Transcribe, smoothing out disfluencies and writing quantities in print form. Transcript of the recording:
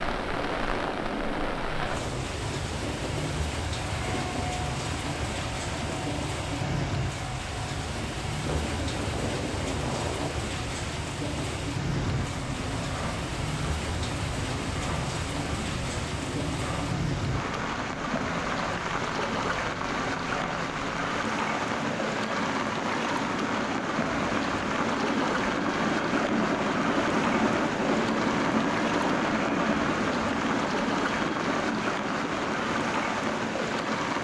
(no speech)